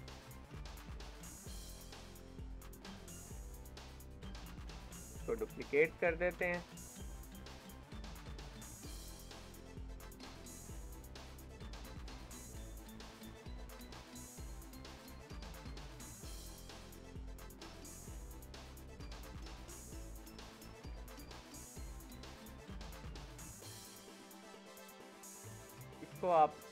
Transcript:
तो डुप्लीकेट कर देते हैं। इसको आप